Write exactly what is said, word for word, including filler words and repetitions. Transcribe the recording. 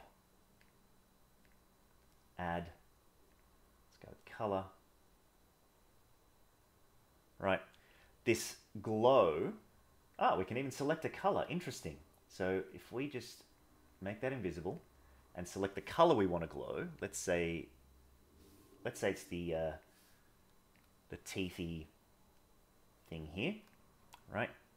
add, let's go with color. Right, this glow, ah, we can even select a color, interesting. So if we just make that invisible and select the color we want to glow, let's say, let's say it's the, uh, the teethy thing here, right?